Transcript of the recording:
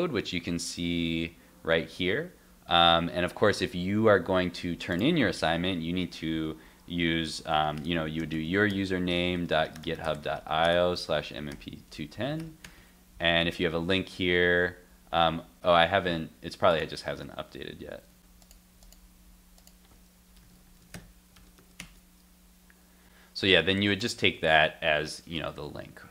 which you can see right here. And of course, if you are going to turn in your assignment, you need to use, you would do your username.github.io/mmp210. And if you have a link here, it just hasn't updated yet. So yeah, then you would just take that as, the link.